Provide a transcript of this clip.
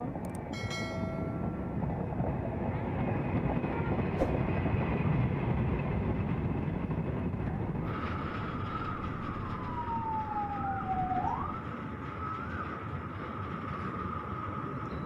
(no speech)